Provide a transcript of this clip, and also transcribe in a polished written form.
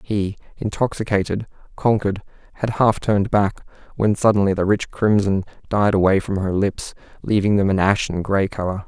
He, intoxicated, conquered, had half turned back, when suddenly the rich crimson died away from her lips, leaving them an ashen grey colour.